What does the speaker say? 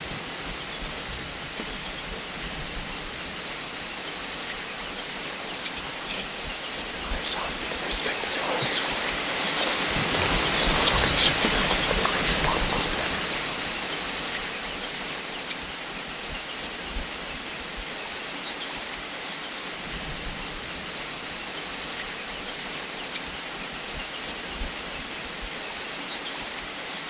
(no speech)